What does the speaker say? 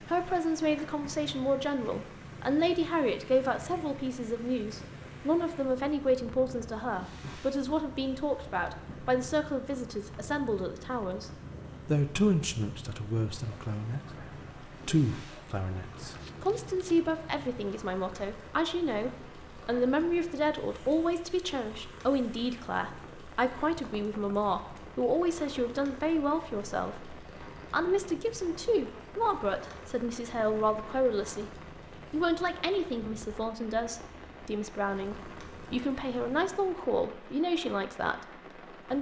Her presence made the conversation more general, and Lady Harriet gave out several pieces of news, none of them of any great importance to her, but as what had been talked about by the circle of visitors assembled at the Towers. There are 2 instruments that are worse than a clarinet. 2 clarinets. Constancy above everything is my motto, as you know, and the memory of the dead ought always to be cherished. Oh indeed, Claire, I quite agree with Mamma, who always says you have done very well for yourself. And Mr. Gibson too. Margaret, said Mrs. Hale rather querulously, you won't like anything Mr. Thornton does, dear Miss Browning. You can pay her a nice long call, you know she likes that. And